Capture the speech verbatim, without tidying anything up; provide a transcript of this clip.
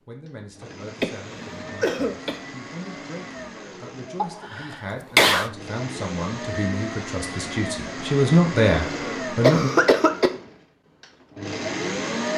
When the minister heard the sound of the he wondered greatly, but rejoiced that he had at last found someone to whom he could trust this duty. She was not there, but not